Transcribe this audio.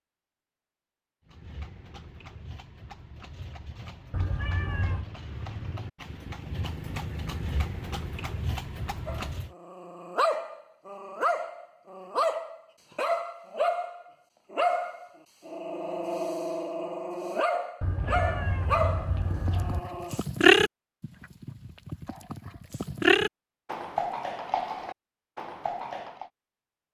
(no speech)